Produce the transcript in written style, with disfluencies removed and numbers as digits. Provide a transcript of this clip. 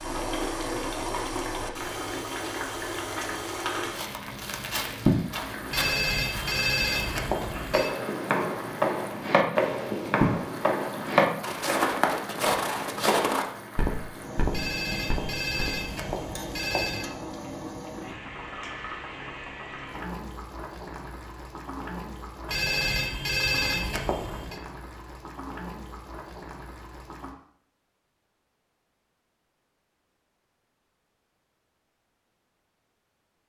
(no speech)